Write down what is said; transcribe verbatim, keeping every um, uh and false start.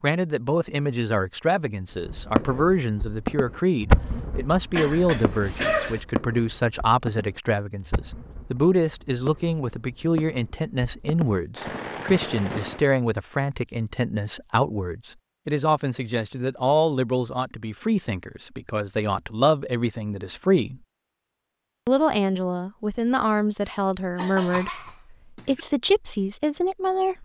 Granted that both images are extravagances, are perversions of the pure creed, it must be a real divergence which could produce such opposite extravagances. The Buddhist is looking with a peculiar intentness inwards. Christian is staring with a frantic intentness outwards. It is often suggested that all liberals ought to be free thinkers because they ought to love everything that is free. Little Angela, within the arms that held her, murmured, "It's the gypsies, isn't it, Mother?"